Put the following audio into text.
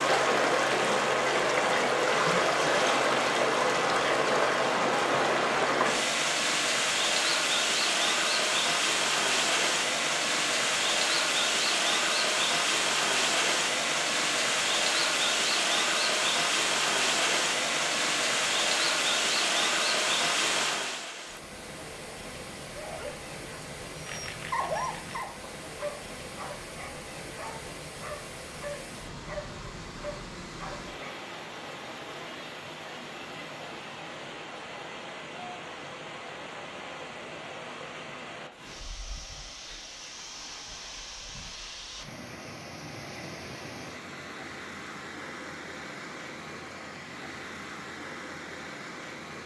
(no speech)